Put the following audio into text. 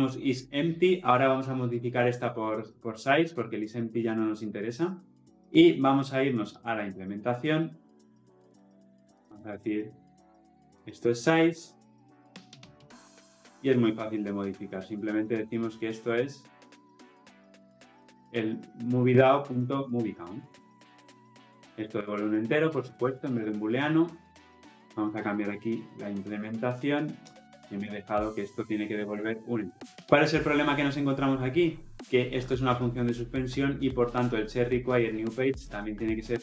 isEmpty. Ahora vamos a modificar esta por size porque el isEmpty ya no nos interesa. Y vamos a irnos a la implementación. Vamos a decir, esto es size. Y es muy fácil de modificar. Simplemente decimos que esto es el moviedao.movieCount. Esto devuelve un entero, por supuesto, en vez de un booleano. Vamos a cambiar aquí la implementación. Y me he dejado que esto tiene que devolver un entero. ¿Cuál es el problema que nos encontramos aquí? Que esto es una función de suspensión y por tanto el setRequireNewPage también tiene que ser